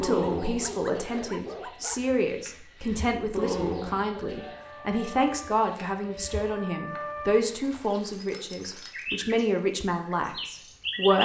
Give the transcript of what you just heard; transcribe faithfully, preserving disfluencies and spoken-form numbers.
Gentle, peaceful, attentive, serious, content with little, kindly, and he thanks God for having bestowed on him those two forms of riches which many a rich man lacks, work